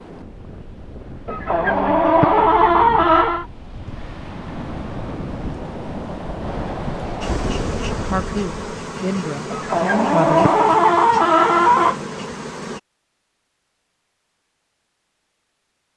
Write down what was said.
Parku, Indra, grandmother.